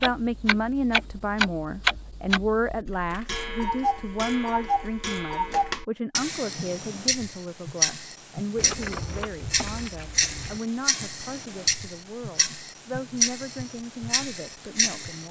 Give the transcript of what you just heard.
without making money enough to buy more, and were at last reduced to one large drinking mug, which an uncle of his had given to little Gluck, and which he was very fond of, and would not have parted with for the world, though he never drank anything out of it but milk and water.